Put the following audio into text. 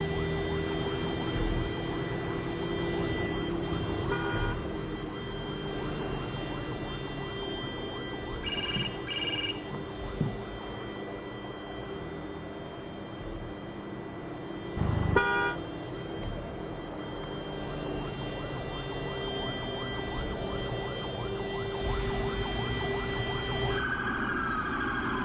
(no speech)